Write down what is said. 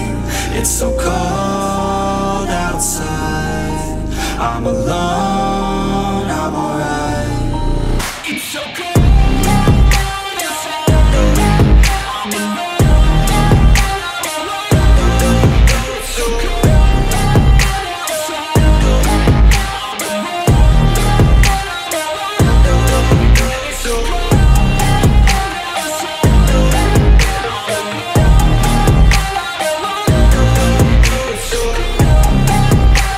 It's so cold outside, I'm alone, I'm alright. It's so cold.